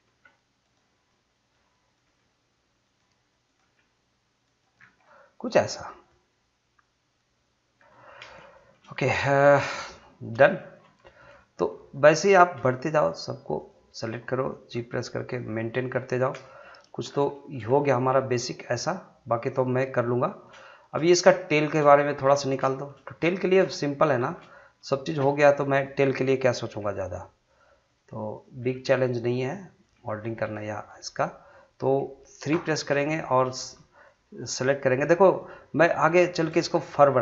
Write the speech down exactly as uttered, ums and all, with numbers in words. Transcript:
कुछ ऐसा। Okay done. तो वैसे ही आप बढ़ते जाओ, सबको सेलेक्ट करो, जी प्रेस करके मेंटेन करते जाओ। कुछ तो हो गया हमारा बेसिक ऐसा, बाकी तो मैं कर लूँगा। अभी इसका टेल के बारे में थोड़ा सा निकाल दो। तो टेल के लिए सिंपल है ना, सब चीज़ हो गया तो मैं टेल के लिए क्या सोचूंगा ज़्यादा, तो बिग चैलेंज नहीं है मॉडलिंग करना या इसका। तो थ्री प्रेस करेंगे और सेलेक्ट करेंगे। देखो मैं आगे चल के इसको फर